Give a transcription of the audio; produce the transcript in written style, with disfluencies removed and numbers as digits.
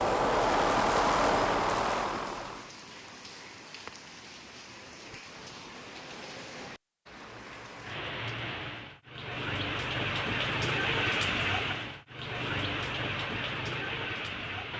(no speech)